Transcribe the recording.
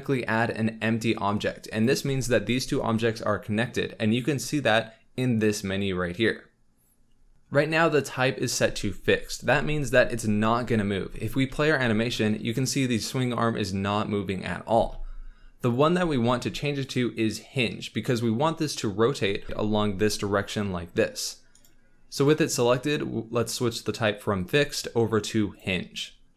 add an empty object. And this means that these two objects are connected, and you can see that in this menu right here. Right now the type is set to fixed. That means that it's not going to move. If we play our animation, you can see the swing arm is not moving at all. The one that we want to change it to is hinge, because we want this to rotate along this direction like this. So with it selected, let's switch the type from fixed over to hinge.